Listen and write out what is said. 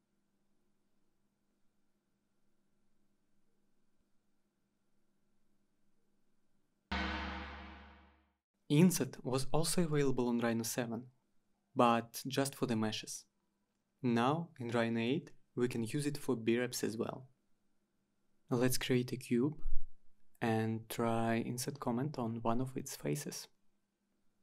Inset was also available on Rhino 7, but just for the meshes. Now, in Rhino 8, we can use it for B-reps as well. Let's create a cube and try insert comment on one of its faces.